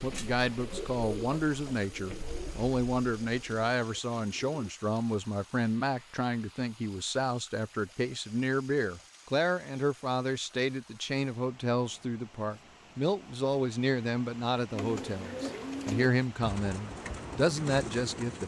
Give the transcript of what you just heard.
what the guidebooks call wonders of nature. Only wonder of nature I ever saw in Schoenstrom was my friend Mac trying to think he was soused after a case of near beer. Claire and her father stayed at the chain of hotels through the park. Milt was always near them, but not at the hotels. I hear him commenting, "Doesn't that just get the